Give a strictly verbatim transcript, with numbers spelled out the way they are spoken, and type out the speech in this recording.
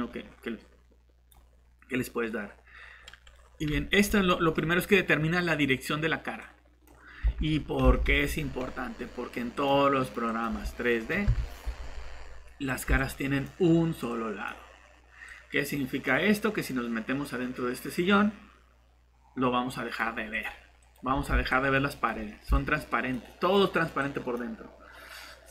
que, que, que les puedes dar. Y bien, esto lo, lo primero es que determina la dirección de la cara. ¿Y por qué es importante? Porque en todos los programas tres D las caras tienen un solo lado. ¿Qué significa esto? Que si nos metemos adentro de este sillón, lo vamos a dejar de ver. Vamos a dejar de ver las paredes. Son transparentes. Todo es transparente por dentro.